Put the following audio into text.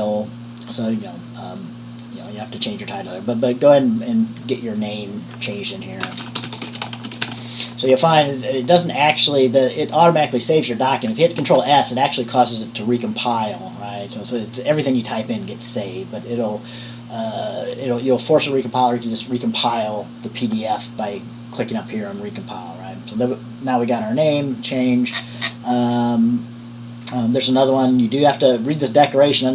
So you have to change your title, but go ahead and get your name changed in here. So you'll find it doesn't actually, it automatically saves your document. If you hit Control S, it actually causes it to recompile, right? So it's, everything you type in gets saved, but you'll force a recompiler. You can just recompile the PDF by clicking up here on recompile, right? So now we got our name changed. There's another one. You do have to read this declaration.